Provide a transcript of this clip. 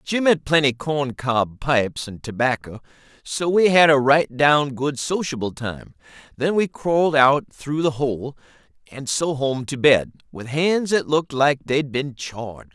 Jim had plenty corncob pipes and tobacco, so we had a right-down good sociable time. Then we crawled out through the hole, and so home to bed, with hands that looked like they'd been chawed.